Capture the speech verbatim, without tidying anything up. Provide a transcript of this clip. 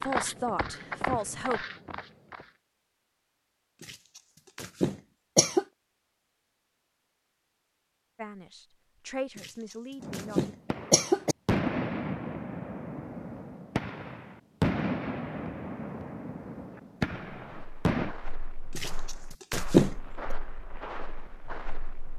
False thought, false hope. Vanished. Traitors mislead me not.